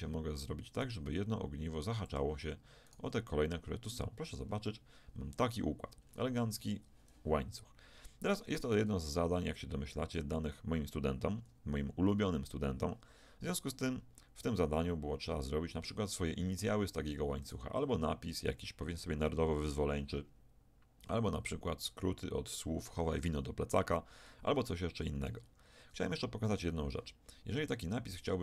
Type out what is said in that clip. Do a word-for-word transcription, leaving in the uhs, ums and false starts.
Mogę zrobić tak, żeby jedno ogniwo zahaczało się o te kolejne, które tu są. Proszę zobaczyć, mam taki układ. Elegancki łańcuch. Teraz jest to jedno z zadań, jak się domyślacie, danych moim studentom, moim ulubionym studentom. W związku z tym w tym zadaniu było trzeba zrobić na przykład swoje inicjały z takiego łańcucha, albo napis jakiś, powiedzmy sobie, narodowo-wyzwoleńczy, albo na przykład skróty od słów chowaj wino do plecaka, albo coś jeszcze innego. Chciałem jeszcze pokazać jedną rzecz. Jeżeli taki napis chciałby